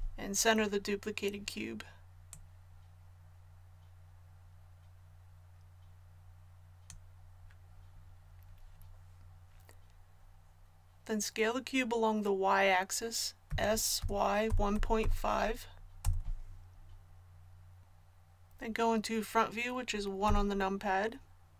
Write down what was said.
and center the duplicated cube. Then scale the cube along the y-axis, SY 1.5. Then go into front view, which is 1 on the numpad.